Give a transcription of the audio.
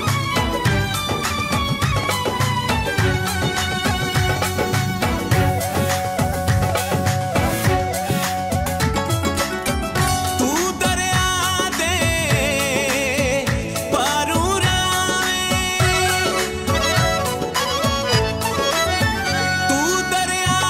(no speech)